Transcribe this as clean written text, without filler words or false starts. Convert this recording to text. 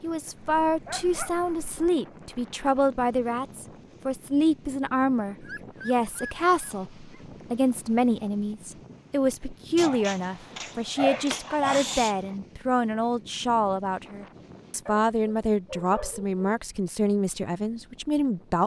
He was far too sound asleep to be troubled by the rats, for sleep is an armor, yes, a castle, against many enemies. It was peculiar enough, for she had just got out of bed and thrown an old shawl about her. His father and mother dropped some remarks concerning Mr. Evans, which made him doubtful